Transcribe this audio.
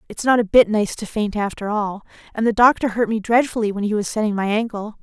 It's not a bit nice to faint after all, and the doctor hurt me dreadfully when he was setting my ankle.